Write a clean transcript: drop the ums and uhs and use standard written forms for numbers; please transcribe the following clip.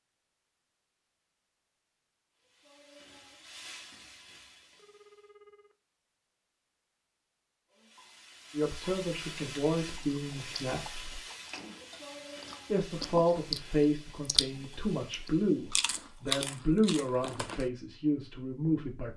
The observer should avoid being slapped. If the fault of the face contains too much blue, then blue around the face is used to remove it by